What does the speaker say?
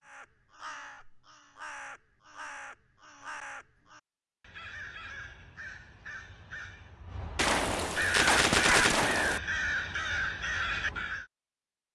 (no speech)